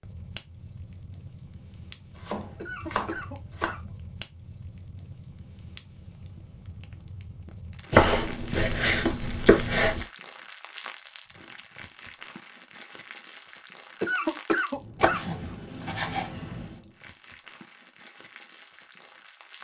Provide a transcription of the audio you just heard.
(no speech)